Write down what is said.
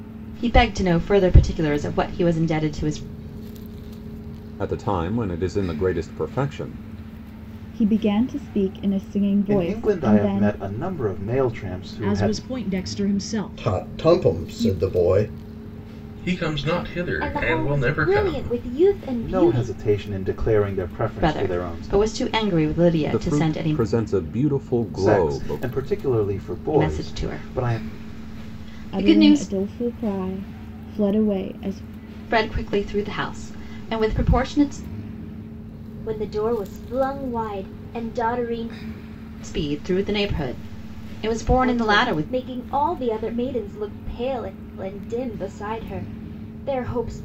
He begged to know further particulars of what he was indebted to his... At the time when it is in the greatest perfection. He began to speak in a singing voice. In England I have met a number of male tramps who as was Poindexter himself. Hot tumpum, said the boy. He comes not hither, and will never come. With youth and beauty. No hesitation in declaring their preference for their own. But was too angry with Lydia to send any... presents a beautiful globe. Sex, and particularly for boys. Message to her. But I am... The good news... a doleful cry, fled away as... spread quickly through the house, and with proportionate... When the door was flung wide, and Dotterine... speed through the neighborhood. It was born in the latter with... making all the other maidens look pale and dim beside her. Their hopes